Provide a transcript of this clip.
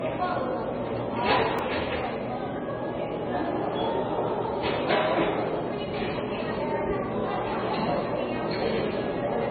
(no speech)